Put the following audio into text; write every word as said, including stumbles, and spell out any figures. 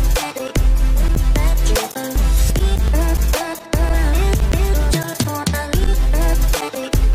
(no speech)